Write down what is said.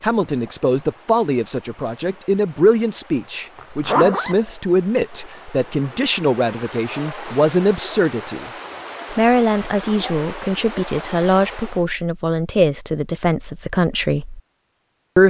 Hamilton exposed the folly of such a project in a brilliant speech, which led Smiths to admit that conditional ratification was an absurdity. Maryland, as usual, contributed her large proportion of volunteers to the defense of the country.